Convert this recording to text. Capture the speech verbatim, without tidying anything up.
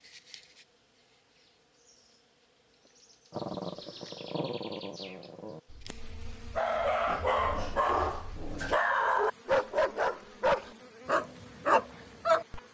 (no speech)